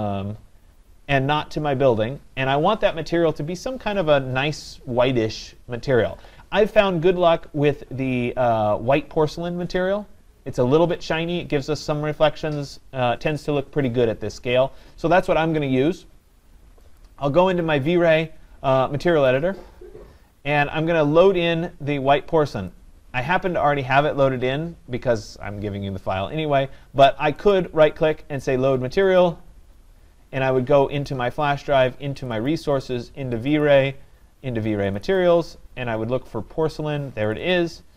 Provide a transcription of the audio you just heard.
and not to my building, and I want that material to be some kind of a nice whitish material. I've found good luck with the white porcelain material. It's a little bit shiny, it gives us some reflections, tends to look pretty good at this scale. So that's what I'm going to use. I'll go into my V-Ray material editor, and I'm going to load in the white porcelain. I happen to already have it loaded in because I'm giving you the file anyway, but I could right-click and say Load Material, and I would go into my flash drive, into my resources, into V-Ray Materials, and I would look for porcelain. There it is.